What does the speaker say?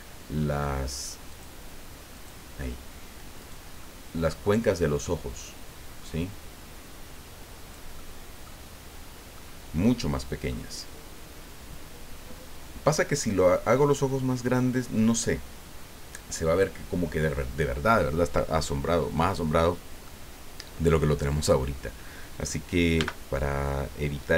las cuencas de los ojos, ¿sí? Mucho más pequeñas. Pasa que si lo hago los ojos más grandes, no sé, se va a ver que como que de verdad está asombrado, más asombrado de lo que lo tenemos ahorita. Así que para evitar